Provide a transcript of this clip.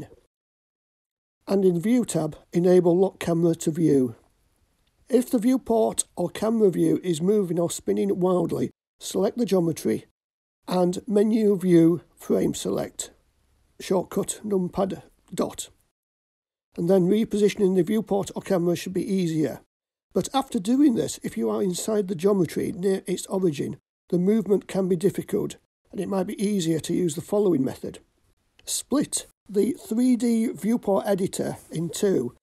And in View tab, enable Lock Camera to View. If the viewport or camera view is moving or spinning wildly, select the geometry and Menu View Frame Select, shortcut numpad dot. And then repositioning the viewport or camera should be easier. But after doing this, if you are inside the geometry near its origin, the movement can be difficult, and it might be easier to use the following method. Split the 3D viewport editor in two